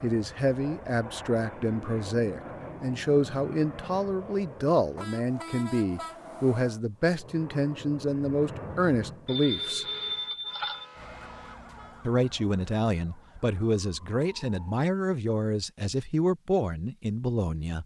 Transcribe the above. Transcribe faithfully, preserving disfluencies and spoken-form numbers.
It is heavy, abstract, and prosaic, and shows how intolerably dull a man can be who has the best intentions and the most earnest beliefs. To write you in Italian, but who is as great an admirer of yours as if he were born in Bologna.